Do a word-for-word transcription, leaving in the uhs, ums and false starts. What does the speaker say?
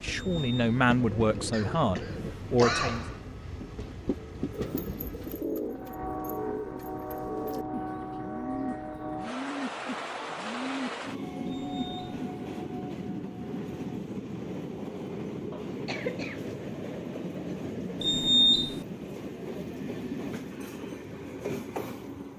Surely no man would work so hard or attain...